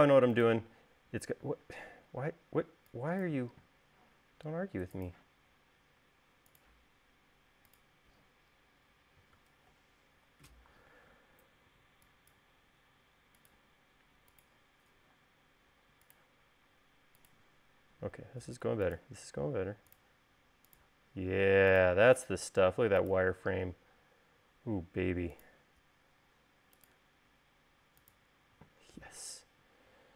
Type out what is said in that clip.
I know what I'm doing. It's got, why are you, don't argue with me. Okay, this is going better. This is going better. Yeah, that's the stuff. Look at that wireframe. Ooh, baby.